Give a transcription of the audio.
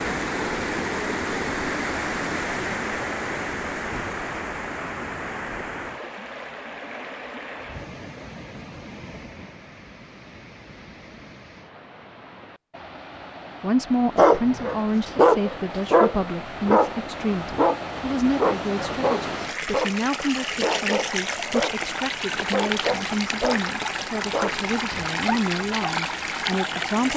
Once more as Prince of Orange had saved the Dutch Republic in its extremity. He was never a great strategist, but he now conducted policy which extracted admiration from his opponent, further his hereditary in the male line, and its example